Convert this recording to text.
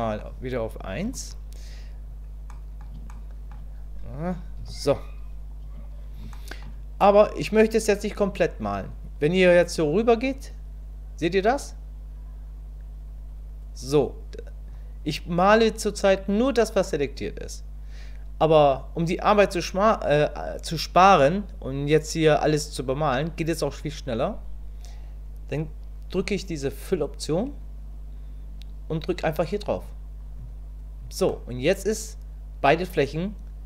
Mal wieder auf 1. So. Aber ich möchte es jetzt nicht komplett malen. Wenn ihr jetzt so rüber geht, seht ihr das? So. Ich male zurzeit nur das, was selektiert ist. Aber um die Arbeit zu sparen und jetzt hier alles zu bemalen, geht es auch viel schneller. Dann drücke ich diese Fülloption und drücke einfach hier drauf. So, und jetzt ist beide Flächen